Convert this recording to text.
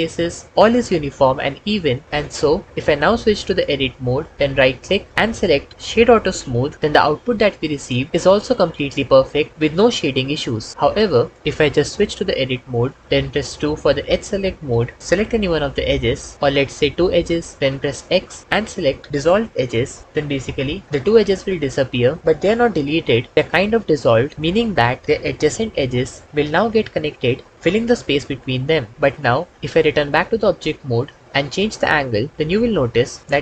cases, all is uniform and even, and so if I now switch to the edit mode, then right click and select Shade Auto Smooth, then the output that we receive is also completely perfect with no shading issues. However, if I just switch to the edit mode, then press 2 for the edge select mode, select any one of the edges, or let's say 2 edges, then press X and select dissolve edges, then basically the 2 edges will disappear, but they are not deleted, they are kind of dissolved, meaning that the adjacent edges will now get connected, filling the space between them. But now if I return back to the object mode and change the angle, then you will notice that